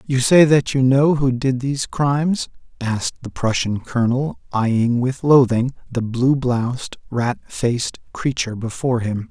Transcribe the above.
"You say that you know who did these crimes?" asked the Prussian colonel, eyeing with loathing the blue-bloused, rat-faced creature before him.